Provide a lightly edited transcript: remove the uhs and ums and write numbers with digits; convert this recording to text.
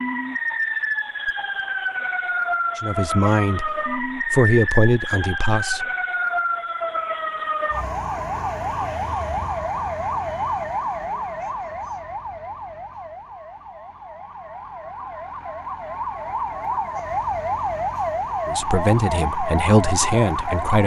Of his mind, for he appointed Antipas, prevented him and held his hand and cried